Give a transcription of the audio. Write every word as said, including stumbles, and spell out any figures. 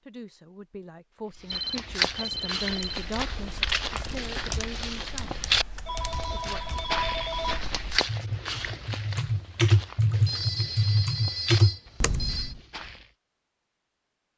producer would be like forcing a creature accustomed only to darkness to stare at the blazing sun.